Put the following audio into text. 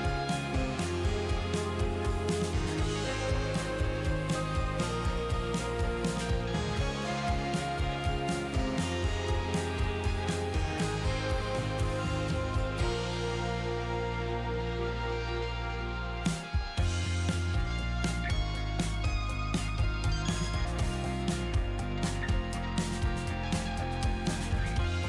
(no speech)